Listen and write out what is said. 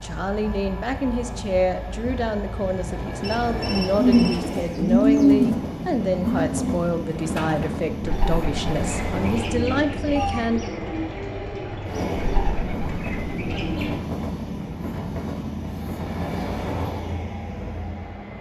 Charlie leaned back in his chair, drew down the corners of his mouth, nodded his head knowingly, and then quite spoiled the desired effect of doggishness on his delightfully candid...